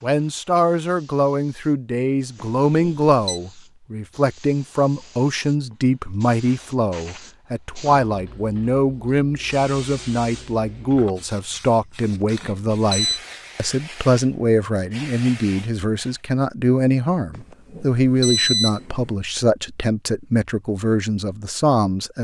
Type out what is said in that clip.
when stars are glowing through day's gloaming glow, reflecting from ocean's deep mighty flow, at twilight when no grim shadows of night like ghouls have stalked in wake of the light. Placid, pleasant way of writing, and indeed his verses cannot do any harm, though he really should not publish such attempts at metrical versions of the Psalms